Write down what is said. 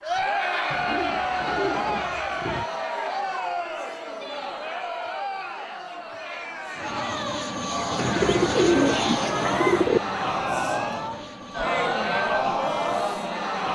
(no speech)